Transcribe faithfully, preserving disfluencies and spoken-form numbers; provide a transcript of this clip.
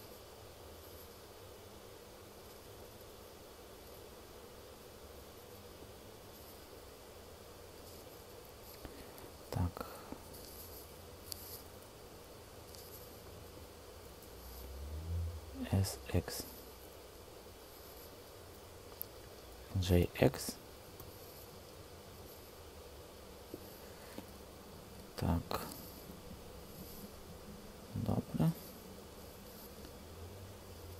Так. эс икс. джей икс. Так. Добре.